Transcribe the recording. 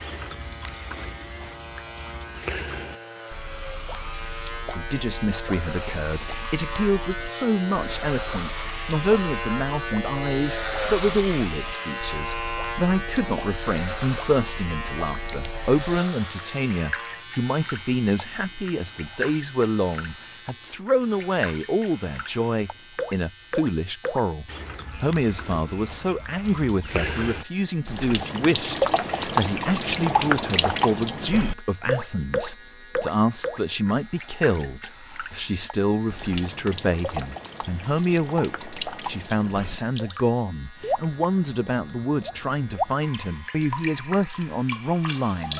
prodigious mystery had occurred. It appealed with so much eloquence, not only of the mouth and eyes, but with all its features, that I could not refrain from bursting into laughter. Oberon and Titania, who might have been as happy as the days were long, had thrown away all their joy in a foolish quarrel. Homer's father was so angry with her for refusing to do as he wished, that he actually brought her before the Duke of Athens to ask that she might be killed if she still refused to obey him. When Hermia awoke, she found Lysander gone, and wandered about the wood trying to find him. "He is working on wrong lines,"